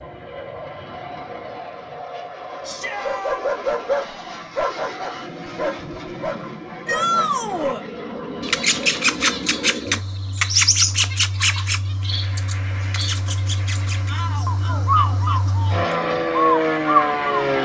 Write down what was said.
No!